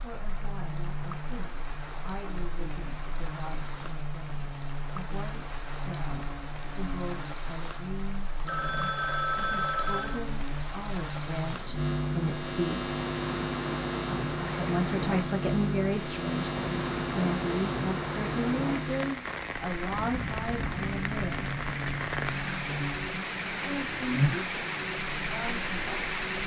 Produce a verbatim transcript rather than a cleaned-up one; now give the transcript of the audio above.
For a while, I think I was looking at the lights in the corner. A white cloud embroidered on a green ground, with a golden olive branch in its beak. I said once or twice, like getting very strange things. And these have certainly been a long time I am here. And I think, long enough